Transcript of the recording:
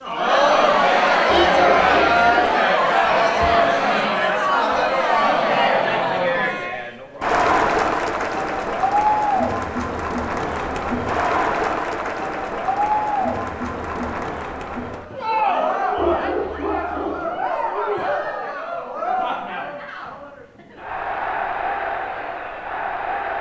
(no speech)